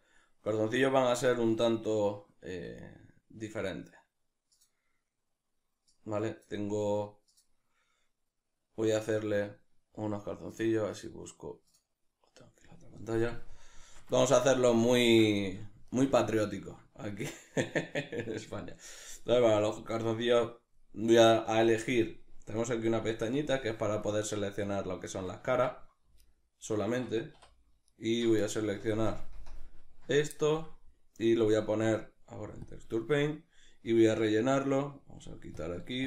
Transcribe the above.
calzoncillos van a ser un tanto diferentes. ¿Vale? Voy a hacerle unos calzoncillos, a ver si busco. Tengo aquí la otra pantalla. Vamos a hacerlo muy patriótico aquí en España. Entonces, para los calzoncillos voy a elegir. Tenemos aquí una pestañita que es para poder seleccionar lo que son las caras solamente. Y voy a seleccionar esto y lo voy a poner ahora en Texture Paint y voy a rellenarlo. Vamos a quitar aquí.